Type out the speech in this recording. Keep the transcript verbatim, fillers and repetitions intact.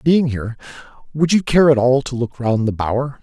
being here, would you care at all to look round the bower?